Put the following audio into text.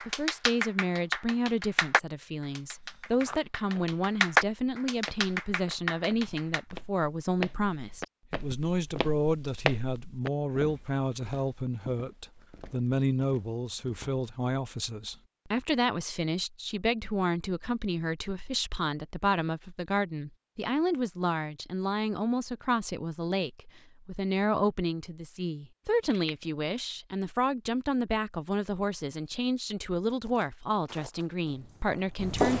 The first days of marriage bring out a different set of feelings, those that come when one has definitely obtained possession of anything that before was only promised. It was noised abroad that he had more real power to help and hurt than many nobles who filled high offices. After that was finished, she begged Houarn to accompany her to a fish pond at the bottom of the garden. The island was large, and lying almost across it was a lake, with a narrow opening to the sea. "Certainly, if you wish," and the frog jumped on the back of one of the horses and changed into a little dwarf, all dressed in green. Partner Can turned